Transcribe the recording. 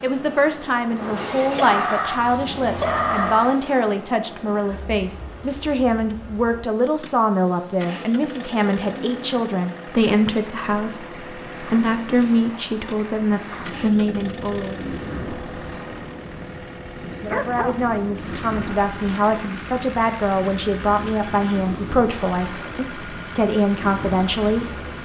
It was the first time in her whole life that childish lips had voluntarily touched Marilla's face. Mr. Hammond worked a little sawmill up there, and Mrs. Hammond had 8 children. They entered the house, and after meat she told them that the maiden followed. Whenever I was naughty, Mrs. Thomas would ask me how I could be such a bad girl when she had brought me up by hand, reproachful like, said Anne confidentially.